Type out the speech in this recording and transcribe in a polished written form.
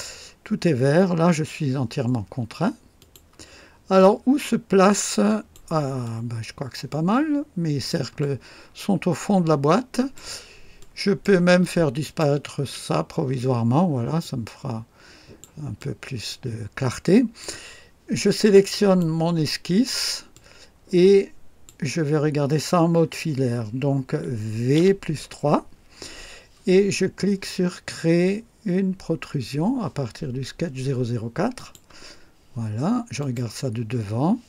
Tout est vert. Là, je suis entièrement contraint. Alors, où se place... je crois que c'est pas mal. Mes cercles sont au fond de la boîte. Je peux même faire disparaître ça provisoirement. Voilà, ça me fera un peu plus de clarté. Je sélectionne mon esquisse et je vais regarder ça en mode filaire. Donc V plus 3. Et je clique sur créer une protrusion à partir du sketch 004. Voilà, je regarde ça de devant.